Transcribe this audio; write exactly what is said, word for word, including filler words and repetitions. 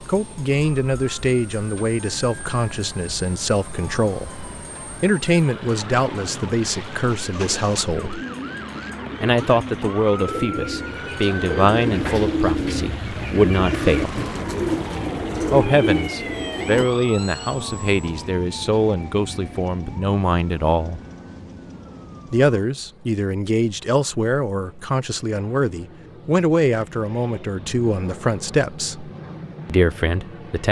Cope gained another stage on the way to self-consciousness and self-control. Entertainment was doubtless the basic curse of this household. And I thought that the world of Phoebus, being divine and full of prophecy, would not fail. O heavens! Verily in the house of Hades there is soul and ghostly form, but no mind at all. The others, either engaged elsewhere or consciously unworthy, went away after a moment or two on the front steps. Dear friend, the